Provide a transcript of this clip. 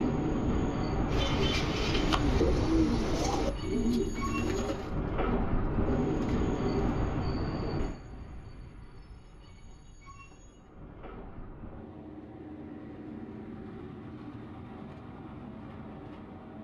(no speech)